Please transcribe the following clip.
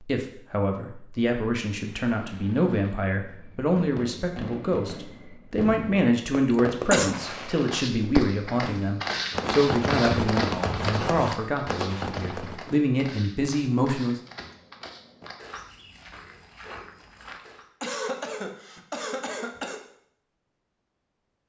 If, however, the apparition should turn out to be no vampire, but only a respectable ghost, they might manage to endure its presence till it should be weary of haunting them. So they got up and went home, and Carl forgot the rosy beard, leaving it in busy, motionless...